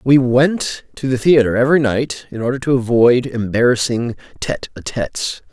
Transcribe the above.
We went to the theater every night in order to avoid embarrassing tete-a-tetes.